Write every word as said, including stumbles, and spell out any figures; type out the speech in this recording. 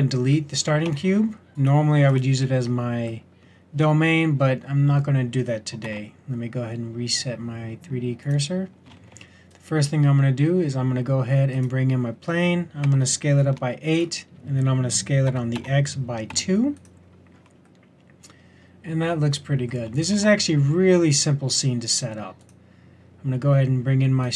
And delete the starting cube. Normally I would use it as my domain, but I'm not going to do that today. Let me go ahead and reset my three D cursor. The first thing I'm going to do is I'm going to go ahead and bring in my plane. I'm going to scale it up by eight, and then I'm going to scale it on the X by two. And that looks pretty good. This is actually a really simple scene to set up. I'm going to go ahead and bring in my